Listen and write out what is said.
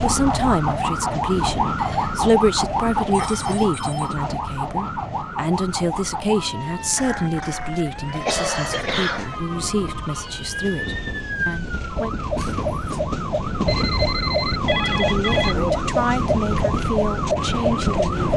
For some time after its completion, Slowbridge had privately disbelieved in the Atlantic cable, and until this occasion had certainly disbelieved in the existence of people who received messages through it. And when did he with her to try to make her feel change in